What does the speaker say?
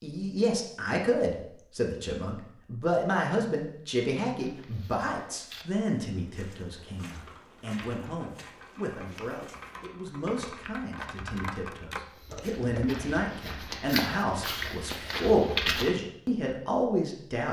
Yes, I could, said the Chipmunk, but my husband, Chippy Hackett, bites. Then Timmy Tiptoes came out and went home with an umbrella. It was most kind to Timmy Tiptoes. It lent him its nightcap, and the house was full of provision. He had always doubted